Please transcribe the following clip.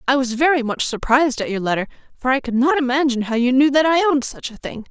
I was very much surprised at your letter, for I could not imagine how you knew that I owned such a thing.